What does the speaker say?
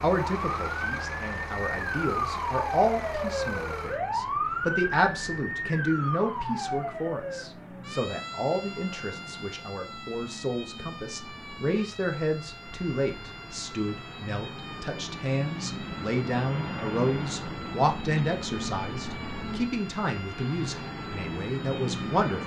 Our difficulties and our ideals are all piecemeal things, but the Absolute can do no piecework for us, so that all the interests which our poor souls compass raised their heads too late, stood, knelt, touched hands, lay down, arose, walked and exercised, keeping time with the music in a way that was wonderful